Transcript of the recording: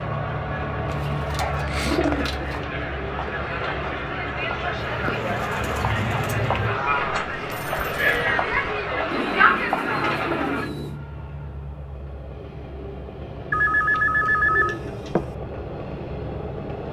(no speech)